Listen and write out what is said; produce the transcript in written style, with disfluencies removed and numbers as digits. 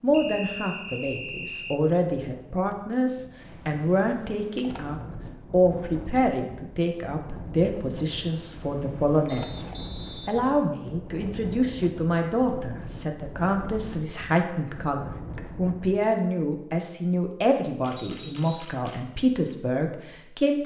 More than half the ladies already had partners and were taking up or preparing to take up their positions for the polonaise. "Allow me to introduce you to my daughter," said the countess with heightened coloring, whom Pierre knew as he knew everybody in Moscow and Petersburg came